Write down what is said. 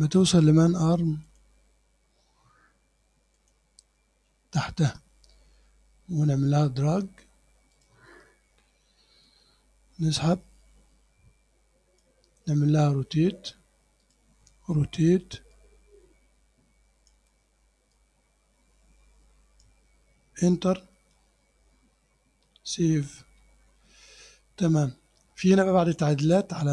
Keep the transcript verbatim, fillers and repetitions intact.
بتوصل لمان ارم تحتها ونعملها دراج، نسحب نعمل لها روتيت روتيت انتر سيف. تمام. في هنا بقى بعد التعديلات على